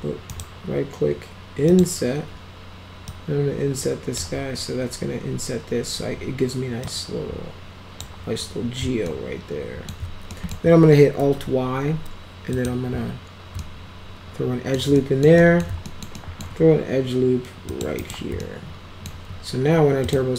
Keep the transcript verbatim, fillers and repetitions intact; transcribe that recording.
right click, inset. I'm going to inset this guy, so that's going to inset this. So I, it gives me a nice little, nice little geo right there. Then I'm going to hit Alt Y, and then I'm going to throw an edge loop in there, throw an edge loop right here. So now when I turbo